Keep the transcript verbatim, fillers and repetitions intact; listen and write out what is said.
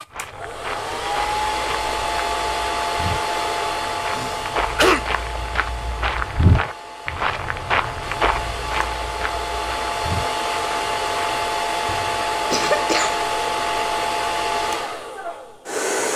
(no speech)